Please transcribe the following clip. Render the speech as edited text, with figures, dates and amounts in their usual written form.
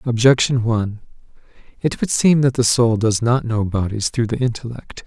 Objection 1. It would seem that the soul does not know bodies through the intellect.